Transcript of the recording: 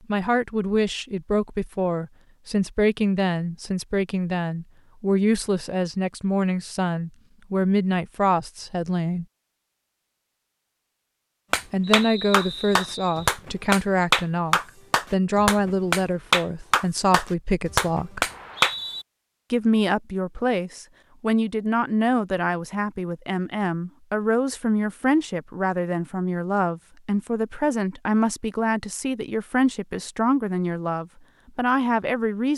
My heart would wish it broke before, since breaking then, were useless as next morning's sun, where midnight frosts had lain. And then I go the furthest off, to counteract a knock, then draw my little letter forth, and softly pick its lock. Give me up your place, when you did not know that I was happy with M.M., arose from your friendship rather than from your love, and for the present I must be glad to see that your friendship is stronger than your love, but I have every reason